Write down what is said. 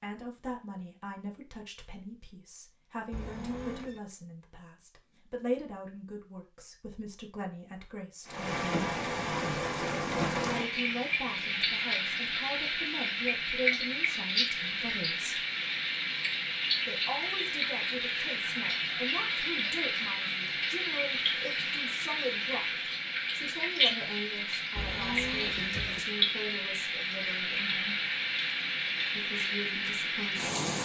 and of that money I never touched a penny piece, having learnt a bitter lesson in the past, but laid it out in good works, with Mr. Glennie and Grace to make me happy. Daddy came right back into the house and called up the men who had put in the new shiny tin butters. They always did that with a case net, and not through dirt, mind you. Generally, it's through solid rock. She told me that her English had at last made into the tin play the risk of liberating him, because you would be disappointed